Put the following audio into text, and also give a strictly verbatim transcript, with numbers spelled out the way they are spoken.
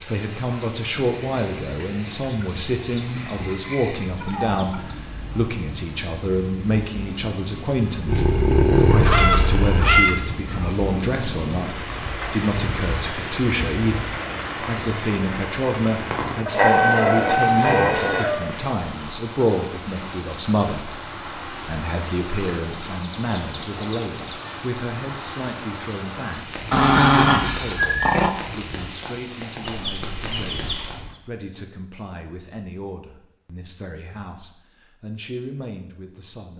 They had come but a short while ago, and some were sitting, others walking up and down, looking at each other and making each other's acquaintance. The question as to whether she was to become a laundress or not did not occur to Katusha either. Agrafena Petrovna had spent nearly ten years at different times abroad with Nekhludoff's mother, and had the appearance and manners of a lady. With her head slightly thrown back, she stood at the table, looking straight into the eyes of the maid, ready to comply with any order in this very house, and she remained with the son